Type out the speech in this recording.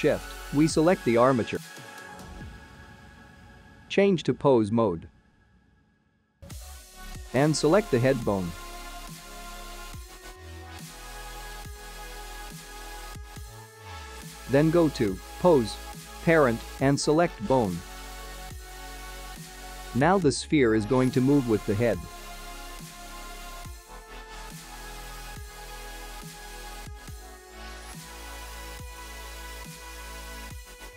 Shift, we select the armature. Change to pose mode. And select the head bone. Then go to Pose, Parent, and select Bone. Now the sphere is going to move with the head.